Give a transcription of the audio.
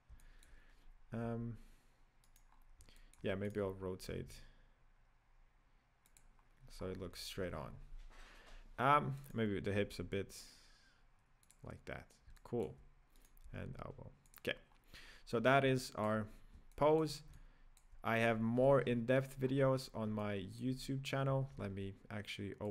Yeah, maybe I'll rotate so it looks straight on. Maybe the hips a bit like that. Cool. And elbow. Okay, so that is our pose. I have more in-depth videos on my YouTube channel. Let me actually open